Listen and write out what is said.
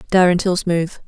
Darren Till Smooth.